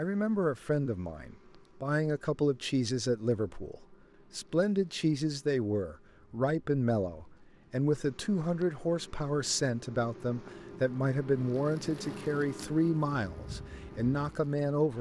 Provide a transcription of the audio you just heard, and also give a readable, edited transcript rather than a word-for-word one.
I remember a friend of mine buying a couple of cheeses at Liverpool. Splendid cheeses they were, ripe and mellow, and with a 200 horsepower scent about them that might have been warranted to carry 3 miles and knock a man over